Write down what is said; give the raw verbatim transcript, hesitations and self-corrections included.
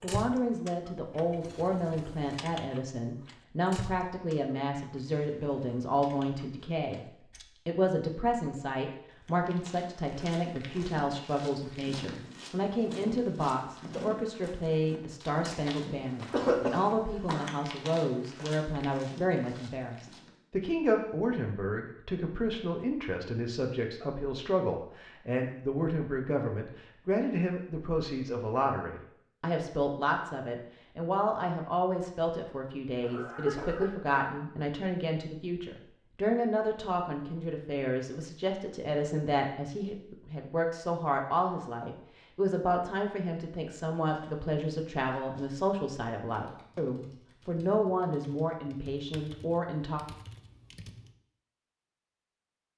The wanderings led to the old ore-milling plant at Edison, now practically a mass of deserted buildings all going to decay. It was a depressing sight, marking such titanic but futile struggles with nature. When I came into the box, the orchestra played the Star-Spangled Banner, and all the people in the house arose, whereupon I was very much embarrassed. The King of Württemberg took a personal interest in his subject's uphill struggle, and the Württemberg government granted him the proceeds of a lottery. I have spilt lots of it, and while I have always felt it for a few days, it is quickly forgotten, and I turn again to the future. During another talk on kindred affairs, it was suggested to Edison that, as he had worked so hard all his life, it was about time for him to think somewhat of the pleasures of travel and the social side of life. True, for no one is more impatient or intoxicated